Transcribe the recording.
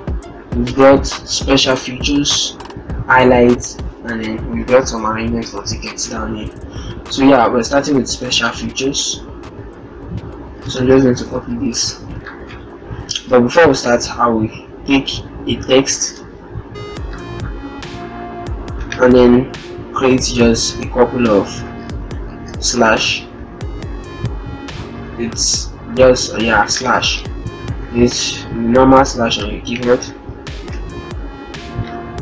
We got special features, highlights, and then we got some arrangement for tickets down here. So yeah, we're starting with special features. So I'm just going to copy this. But before we start, I will pick a text and then create just a couple of slash. It's just slash. It's normal slash on your keyboard.